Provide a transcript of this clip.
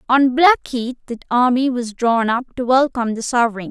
On Blackheath, the army was drawn up to welcome the sovereign.